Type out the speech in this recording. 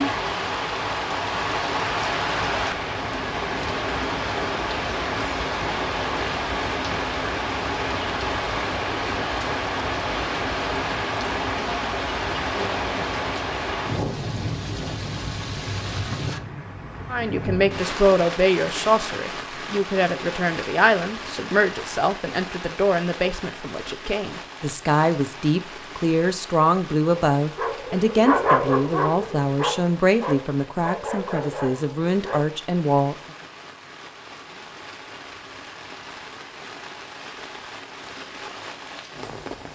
You can make this boat obey your sorcery. You could have it return to the island, submerge itself, and enter the door in the basement from which it came. The sky was deep, clear, strong blue above, and against the blue the wallflowers shone bravely from the cracks and crevices of ruined arch and wall.